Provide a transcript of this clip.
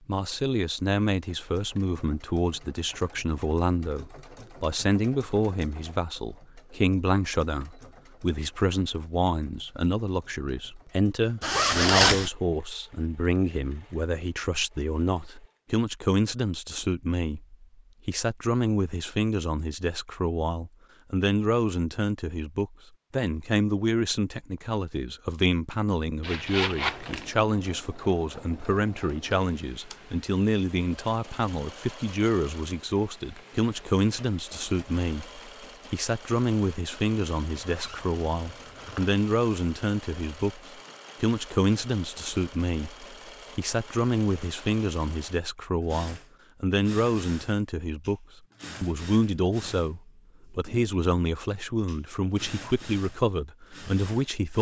Marsilius now made his first movement towards the destruction of Orlando by sending before him his vassal, King Blanchardin, with his presents of wines and other luxuries. Enter Rinaldo's horse and bring him whether he trust thee or not. Too much coincidence to suit me. He sat drumming with his fingers on his desk for a while, and then rose and turned to his books. Then came the wearisome technicalities of the impanelling of a jury, with challenges for cause and peremptory challenges, until nearly the entire panel of 50 jurors was exhausted. Too much coincidence to suit me. He sat drumming with his fingers on his desk for a while, and then rose and turned to his books. Too much coincidence to suit me. He sat drumming with his fingers on his desk for a while, and then rose and turned to his books. He was wounded also, but his was only a flesh wound, from which he quickly recovered, and of which he thought